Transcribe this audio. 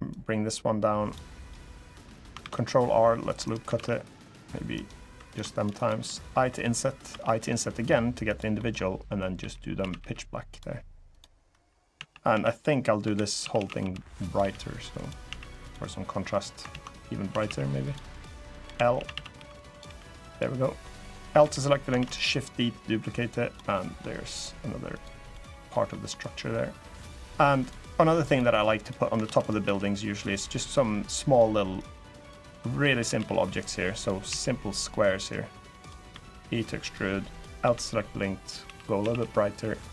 bring this one down. Control R, let's loop cut it. Maybe just them times. I to inset again to get the individual, and then just do them pitch black there. And I think I'll do this whole thing brighter, so for some contrast, even brighter maybe. L, there we go. L to select the link, Shift D to duplicate it, and there's another part of the structure there. And another thing that I like to put on the top of the buildings usually is just some small little, really simple objects here. So simple squares here. E to extrude, L to select linked, go a little bit brighter,